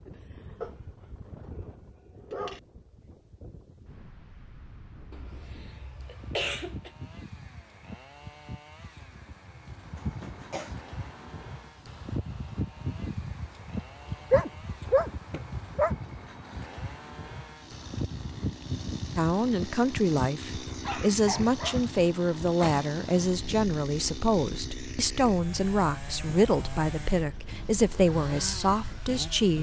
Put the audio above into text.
Town and country life is as much in favor of the latter as is generally supposed. Stones and rocks riddled by the Piddock as if they were as soft as cheese.